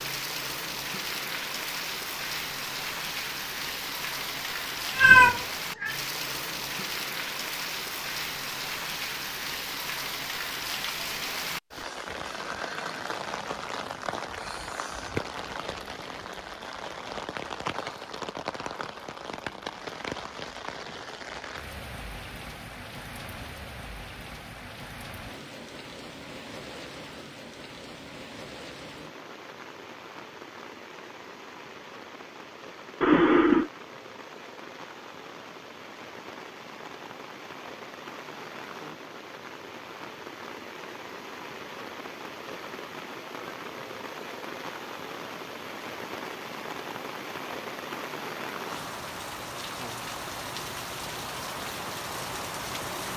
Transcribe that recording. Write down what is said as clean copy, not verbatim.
(no speech)